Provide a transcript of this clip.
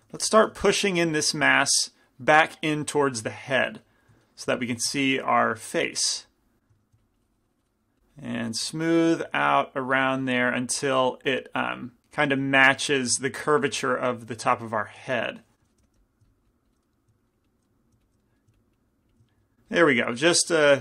Let's start pushing in this mass back in towards the head so that we can see our face. And smooth out around there until it kind of matches the curvature of the top of our head. There we go. Just